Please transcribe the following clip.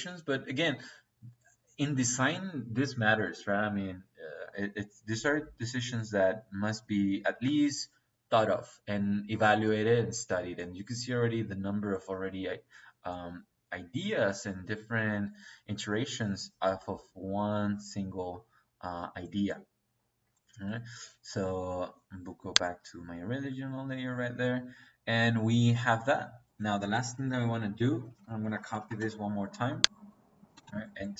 But again, in design, this matters, right? I mean, these are decisions that must be at least thought of and evaluated and studied. And you can see already the number of ideas and different iterations off of one single idea. All right, so we'll go back to my original layer right there, and we have that. Now the last thing that we want to do, I'm going to copy this one more time. All right, enter.